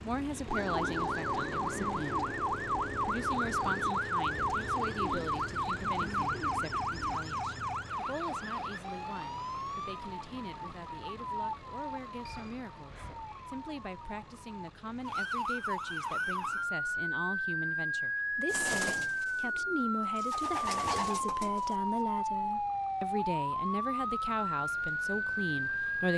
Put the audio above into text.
More has a paralyzing effect on the recipient. Producing a response in kind takes away the ability to think of anything except retaliation. The goal is not easily won, but they can attain it without the aid of luck or rare gifts or miracles, simply by practicing the common everyday virtues that bring success in all human venture. This said, Captain Nemo headed to the hatch and disappeared down the ladder. Every day, and never had the cow house been so clean, nor the